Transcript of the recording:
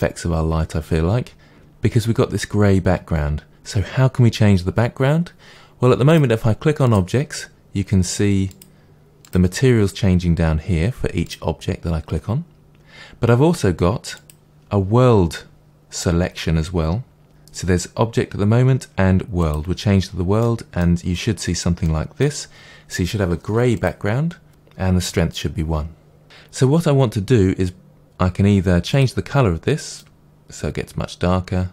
effects of our light, I feel like, because we've got this grey background. So how can we change the background? Well, at the moment, if I click on objects, you can see the materials changing down here for each object that I click on. But I've also got a world selection as well. So there's object at the moment and world. We'll change to the world and you should see something like this. So you should have a grey background and the strength should be 1. So what I want to do is I can either change the colour of this so it gets much darker,